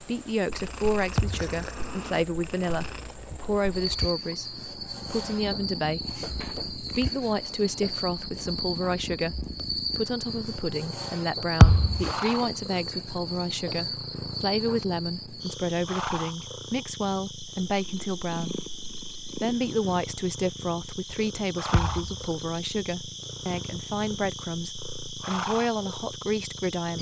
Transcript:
Beat the yolks of 4 eggs with sugar and flavor with vanilla. Pour over the strawberries. Put in the oven to bake. Beat the whites to a stiff froth with some pulverized sugar. Put on top of the pudding and let brown. Beat 3 whites of eggs with pulverized sugar. Flavor with lemon and spread over the pudding. Mix well and bake until brown. Then beat the whites to a stiff froth with 3 tablespoonfuls of pulverized sugar, egg and fine breadcrumbs, and broil on a hot greased gridiron